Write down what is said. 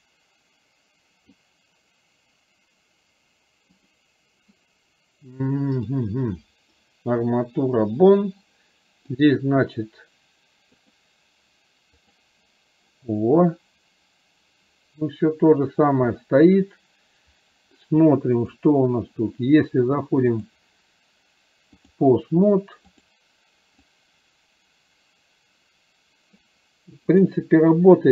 Арматура Бон. Здесь, значит, все то же самое стоит. Смотрим, что у нас тут. Если заходим по СМОД, в принципе, работает.